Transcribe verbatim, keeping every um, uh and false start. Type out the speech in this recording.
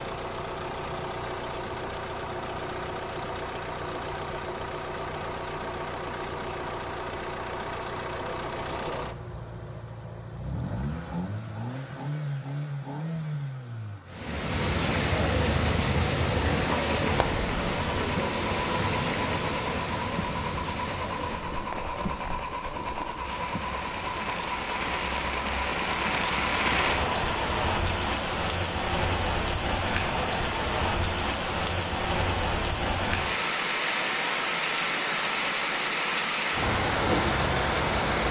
(no speech)